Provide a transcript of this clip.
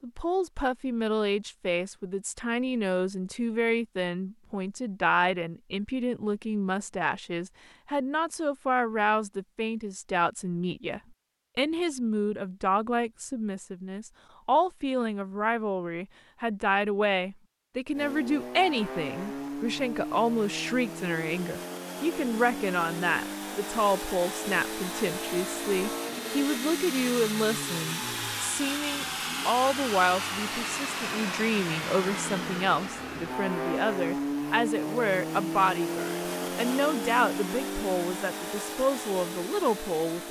The Pole's puffy middle-aged face, with its tiny nose and two very thin, pointed, dyed, and impudent-looking mustaches, had not so far roused the faintest doubts in Mitya. In his mood of dog-like submissiveness, all feeling of rivalry had died away. "They can never do anything!" Grushenka almost shrieked in her anger. "You can reckon on that," the tall Pole snapped contemptuously. He would look at you and listen, seeming all the while to be persistently dreaming over something else, the friend of the other, as it were, a bodyguard. And no doubt the big Pole was at the disposal of the little Pole with